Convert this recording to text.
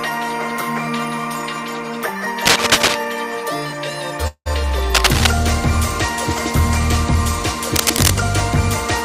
(no speech)